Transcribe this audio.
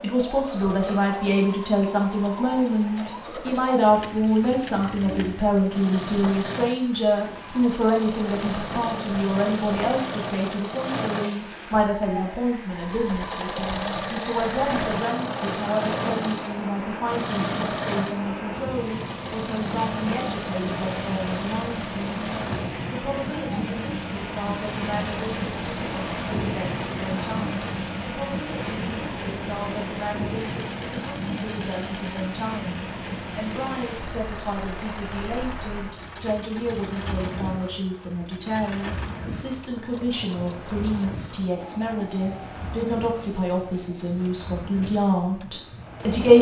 It was possible that he might be able to tell something of moment. He might, after all, know something of his apparently mysterious stranger, who, for anything that Mrs. Parton or anybody else could say to the contrary, might have had an appointment and business with him. He saw at once that Ransford, however strenuously he might be fighting to keep space under control, was most certainly agitated by the Colonel's announcement. The probabilities of this case are that the man was interested in him, was again at the same time. The probabilities of this case are that the man was interested in him, was again at the same time. And Bryce, satisfied and secretly elated, turned to hear what Mr. Alexander Chilson had to tell. Assistant Commissioner of Police T.X. Meredith did not occupy offices in New Scotland Yard, and he gave